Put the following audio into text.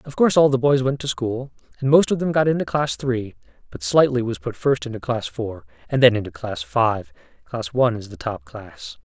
Of course, all the boys went to school, and most of them got into Class 3, but Slightly was put first into Class 4, and then into Class 5. Class 1 is the top class.